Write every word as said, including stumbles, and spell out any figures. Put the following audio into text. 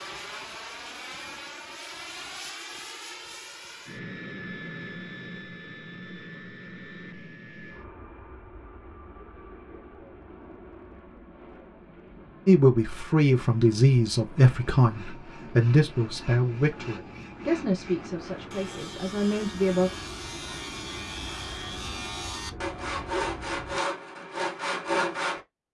He will be free from disease of every kind, and this will spell victory. Gesner speaks of such places as are known to be above.